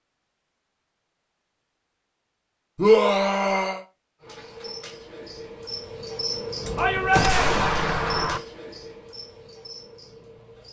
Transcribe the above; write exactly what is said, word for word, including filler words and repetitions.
Are you ready?